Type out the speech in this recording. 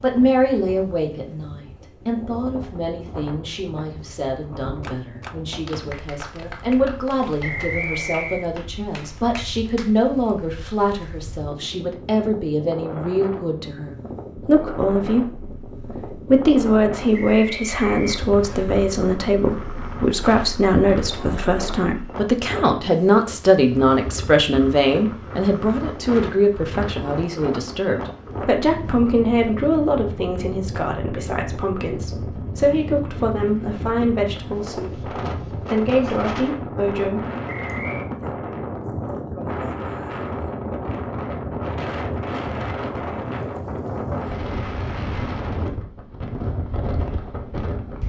But Mary lay awake at night and thought of many things she might have said and done better when she was with Hesper, and would gladly have given herself another chance, but she could no longer flatter herself she would ever be of any real good to her. Look, all of you. With these words he waved his hands towards the vase on the table, which Scraps now noticed for the first time. But the Count had not studied non-expression in vain, and had brought it to a degree of perfection not easily disturbed. But Jack Pumpkinhead grew a lot of things in his garden besides pumpkins, so he cooked for them a fine vegetable soup, and gave Dorothy, Bojo,